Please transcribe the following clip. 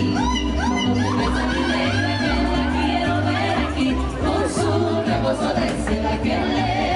(no speech)